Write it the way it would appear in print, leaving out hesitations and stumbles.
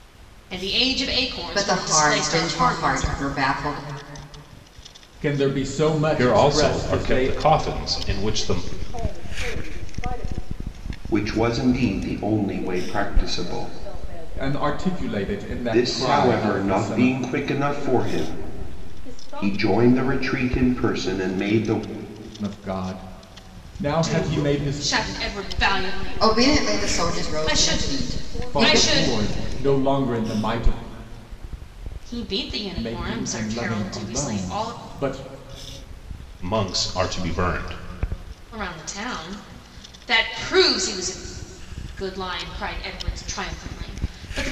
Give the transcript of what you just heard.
And the age of acorns. But the hard been harder or baffled. Can there be so much? Here also are kept the coffins in which the... Which was indeed the only way practicable. And articulated in that this, however, not being quick enough for him, he joined the retreat in person and made the... of God. Now have you made his... shouted Edward valiantly. Obediently the soldiers rose to their feet. I should... no longer in the might of... He beat the uniforms, or Carol dubiously all... But... monks are to be burned. Around the town. That proves he was a good line, cried Edward triumphantly.